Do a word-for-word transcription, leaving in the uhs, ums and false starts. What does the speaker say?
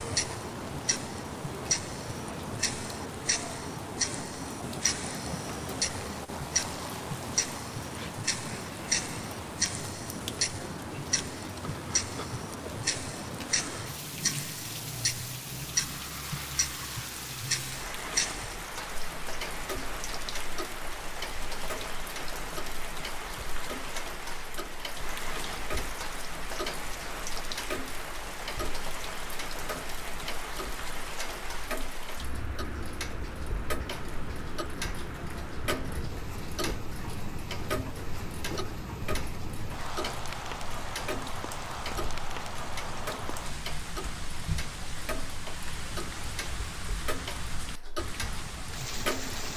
(no speech)